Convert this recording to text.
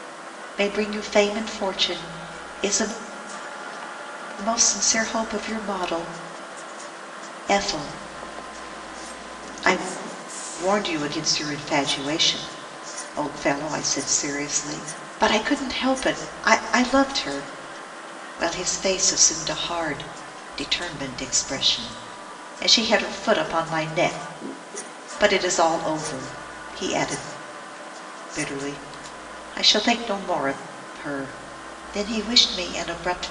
may bring you fame and fortune, is the most sincere hope of your model, Ethel. I warned you against your infatuation, old fellow, I said seriously, but I couldn't help it. I loved her. Well, his face assumed a hard, determined expression, and she had her foot upon my neck. But it is all over, he added bitterly. I shall think no more of her. Then he wished me an abrupt